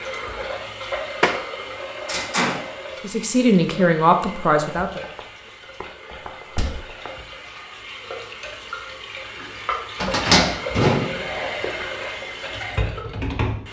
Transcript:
He succeeded in carrying off the prize without them.